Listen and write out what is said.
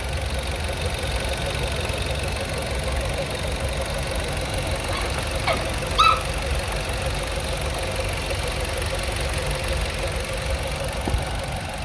(no speech)